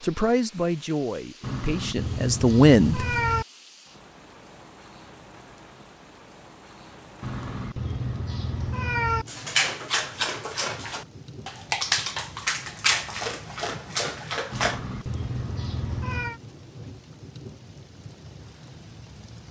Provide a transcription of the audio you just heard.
surprised by joy, impatient as the wind.